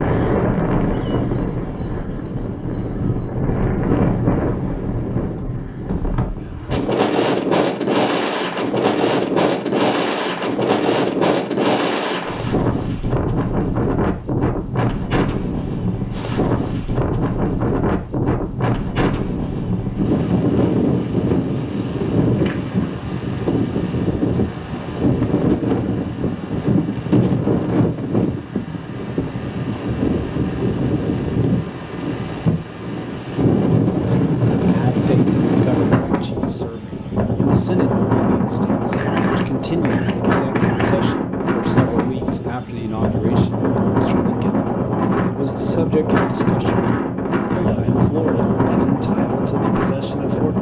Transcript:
Bad faith in the government which he was serving, and the Senate of the United States, which continued in session for several weeks after the inauguration of Mr. Lincoln, was the subject of discussion. Florida, is entitled to the possession of Fort